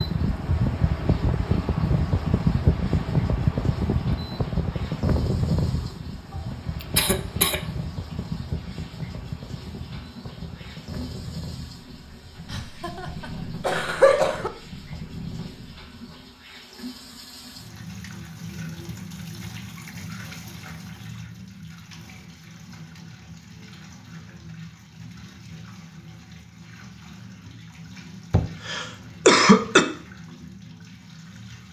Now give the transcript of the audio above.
(no speech)